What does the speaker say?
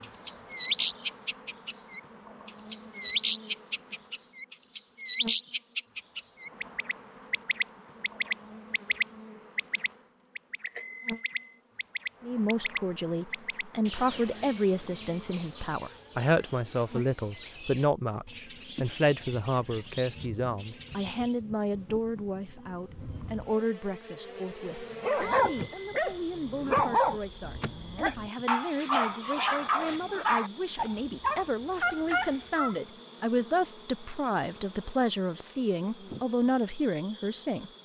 Me most cordially, and proffered every assistance in his power. I hurt myself a little, but not much, and fled for the harbour of Kirsty's arms. I handed my adored wife out, and ordered breakfast forthwith. I am Napoleon Bonaparte Froissart, and if I haven't married my great-great-grandmother, I wish I may be everlastingly confounded. I was thus deprived of the pleasure of seeing, although not of hearing, her sing.